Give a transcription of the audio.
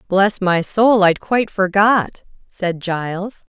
"Bless my soul, I'd quite forgot," said Giles.